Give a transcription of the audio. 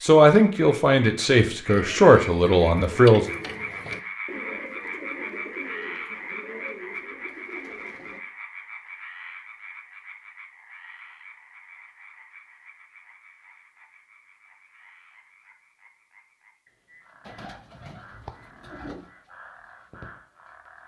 So I think you'll find it safe to go short a little on the frills.